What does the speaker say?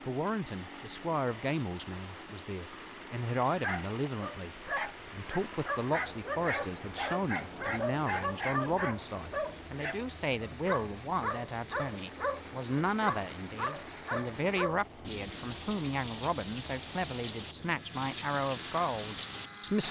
For Warrington, the Squire of Gamel's man was there, and had eyed him malevolently, and talk with the Locksley foresters had shown him to be now ranged on Robin's side. And they do say that Will was at our tourney, was none other, indeed, than the very Roughbeard from whom young Robin so cleverly did snatch my arrow of gold.